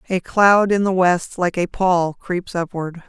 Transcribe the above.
A cloud in the west like a pall creeps upward.